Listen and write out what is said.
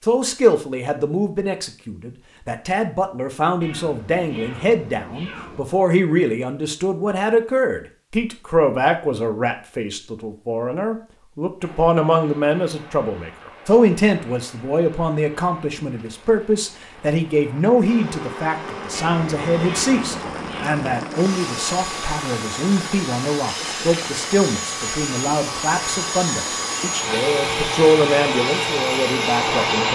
So skillfully had the move been executed that Tad Butler found himself dangling head down before he really understood what had occurred. Pete Krovac was a rat-faced little foreigner, looked upon among the men as a troublemaker. So intent was the boy upon the accomplishment of his purpose that he gave no heed to the fact that the sounds ahead had ceased, and that only the soft patter of his own feet on the rocks broke the stillness between the loud claps of thunder. Each day, a patrol and ambulance were already backed up in